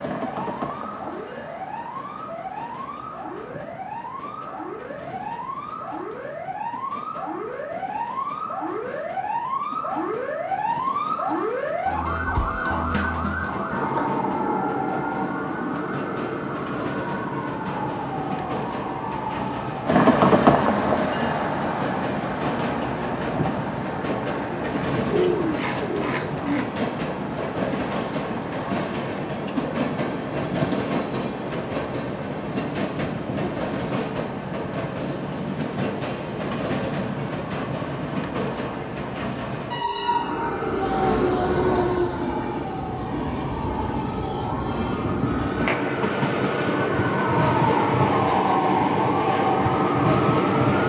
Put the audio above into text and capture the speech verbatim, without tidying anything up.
(no speech)